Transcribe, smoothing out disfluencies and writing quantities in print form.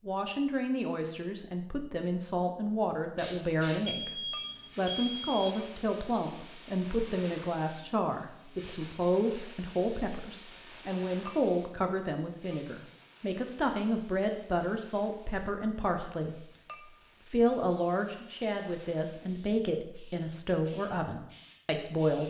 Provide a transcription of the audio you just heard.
Wash and drain the oysters and put them in salt and water that will bear an egg. Let them scald till plump and put them in a glass jar with some cloves and whole peppers, and when cold, cover them with vinegar. Make a stuffing of bread, butter, salt, pepper, and parsley. Fill a large shad with this and bake it in a stove or oven. Ice boiled